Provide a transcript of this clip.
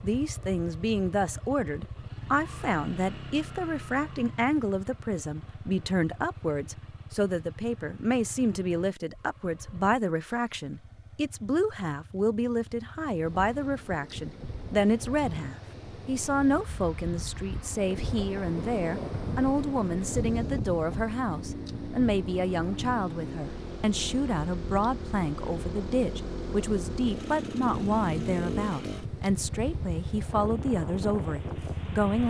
These things being thus ordered, I found that if the refracting angle of the prism be turned upwards, so that the paper may seem to be lifted upwards by the refraction, its blue half will be lifted higher by the refraction than its red half. He saw no folk in the street save here and there an old woman sitting at the door of her house, and maybe a young child with her, and shoot out a broad plank over the ditch, which was deep but not wide thereabout, and straightway he followed the others over it, going